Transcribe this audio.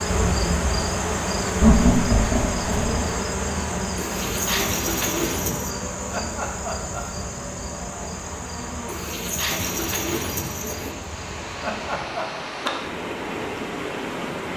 (no speech)